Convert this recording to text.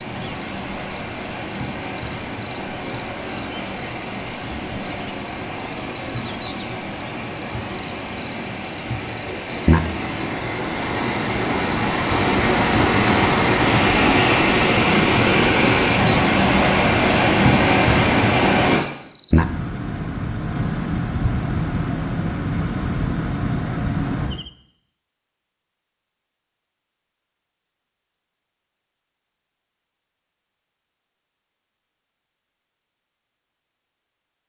(no speech)